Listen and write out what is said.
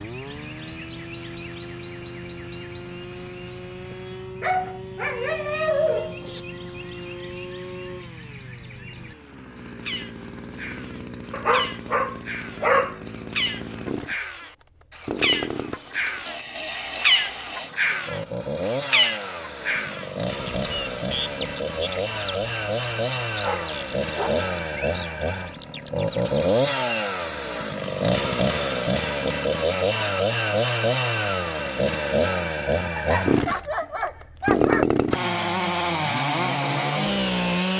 (no speech)